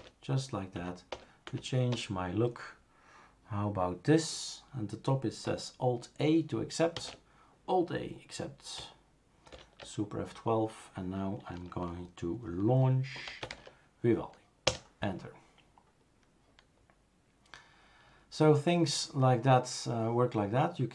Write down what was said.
just like that, to change my look. How about this? And the top it says Alt-A to accept, Alt-A accept, Super F12, and now I'm going to launch Vivaldi, enter. So things like that work like that. You